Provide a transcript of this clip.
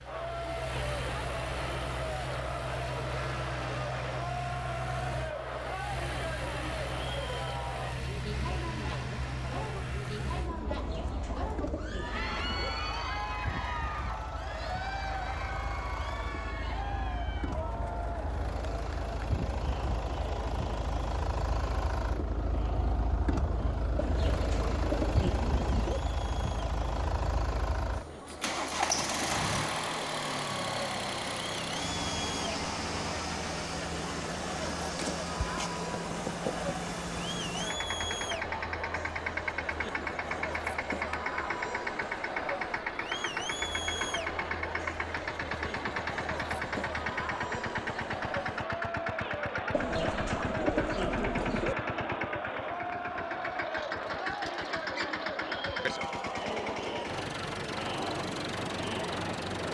Chris.